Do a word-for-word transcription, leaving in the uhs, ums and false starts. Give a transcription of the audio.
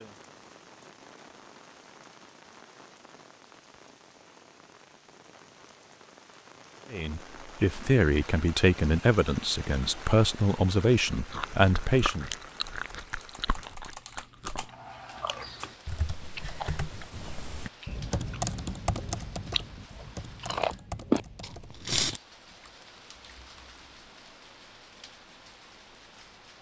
If theory can be taken in evidence against personal observation and patient